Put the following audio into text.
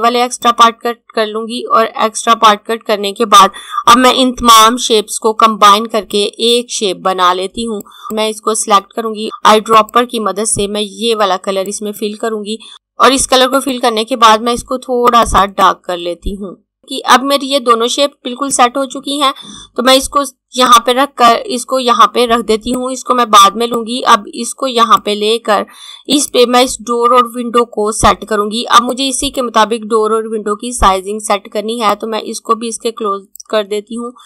वाले extra part cut कर लूंगी और एक्स्ट्रा पार्ट कट करने के बाद अब मैं इन तमाम शेप्स को कंबाइन करके एक शेप बना लेती हूँ। मैं इसको सिलेक्ट करूंगी, आई ड्रॉपर की मदद से मैं ये वाला कलर इसमें फिल करूंगी और इस कलर को फिल करने के बाद मैं इसको थोड़ा सा डार्क कर लेती हूँ कि अब मेरी ये दोनों शेप बिल्कुल सेट हो चुकी हैं। तो मैं इसको यहाँ पे रख कर इसको यहाँ पे रख देती हूँ, इसको मैं बाद में लूंगी। अब इसको यहाँ पे लेकर इस पे मैं इस डोर और विंडो को सेट करूंगी। अब मुझे इसी के मुताबिक डोर और विंडो की साइजिंग सेट करनी है, तो मैं इसको भी इसके क्लोज कर देती हूँ।